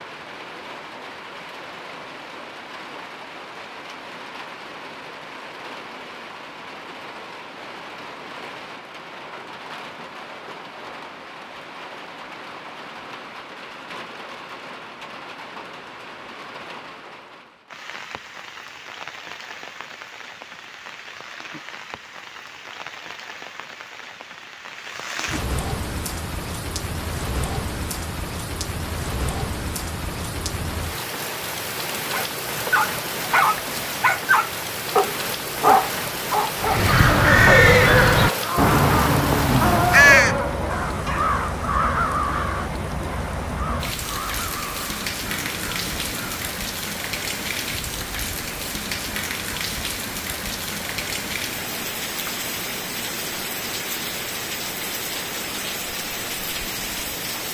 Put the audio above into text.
(no speech)